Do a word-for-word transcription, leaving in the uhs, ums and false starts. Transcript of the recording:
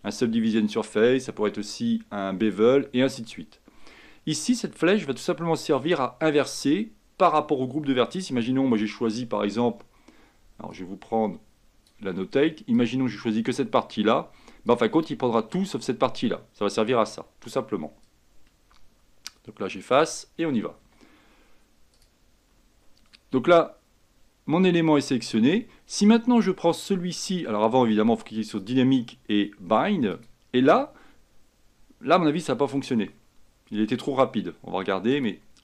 un Subdivision Surface, ça pourrait être aussi un Bevel, et ainsi de suite. Ici, cette flèche va tout simplement servir à inverser par rapport au groupe de vertices. Imaginons, moi j'ai choisi par exemple, alors je vais vous prendre l'annotate, imaginons que j'ai choisi que cette partie-là, ben, en fin de compte, il prendra tout sauf cette partie-là. Ça va servir à ça, tout simplement. Donc là, j'efface et on y va. Donc là, mon élément est sélectionné. Si maintenant je prends celui-ci, alors avant évidemment, il faut cliquer sur Dynamic et Bind, et là, là à mon avis, ça n'a pas fonctionné. Il était trop rapide. On va regarder, mais